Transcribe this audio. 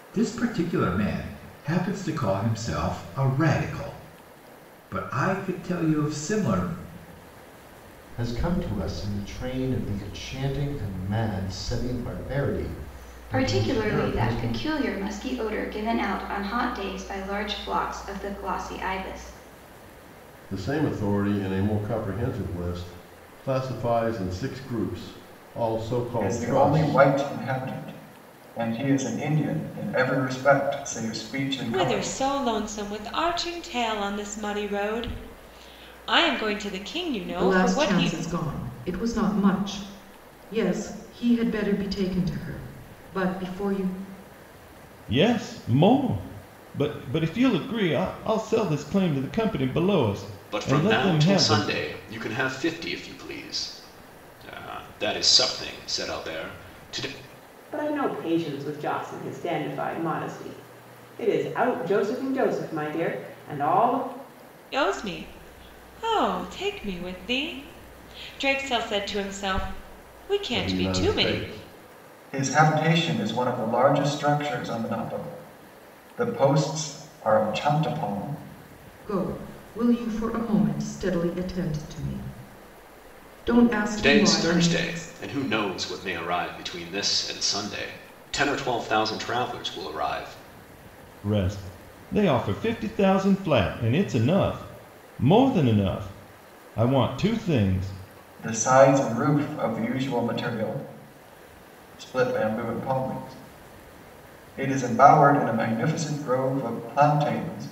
This particular man happens to call himself a radical, but I could tell you of similar has come to us in the train of the enchanting and mad semi-barbarity, particularly that peculiar musky odor given out on hot days by large flocks of the glossy ibis. The same authority, in a more comprehensive list, classifies in 6 groups, all so-called trusts. He is the only white inhabitant, and he is an Indian in every respect, save speech and color. Whither so lonesome with arching tail on this muddy road? I am going to the king, you know. The last chance is gone. It was not much. Yes, he had better be taken to her. But before you... Yes, more. But if you'll agree, I'll sell this claim to the company below us. But from now till Sunday, you can have 50 if you please. That is something, said Albert. Today. But I've no patience with Jocelyn, his dandified modesty. It is out Joseph and Joseph, my dear, and all... Owes me. Oh, take me with thee. Drakestail said to himself, we can't be too many. His habitation is one of the largest structures on the Napo. The posts are of Chantapalm. Go. Will you for a moment steadily attend to me? Don't ask me why. Today is Thursday, and who knows what may arrive between this and Sunday. 10 or 12,000 travelers will arrive. Rest. They offer 50,000 flat, and it's enough. More than enough. I want 2 things. The sides and roof of the usual material. Split bamboo and palm leaves. It is embowered in a magnificent grove of plantains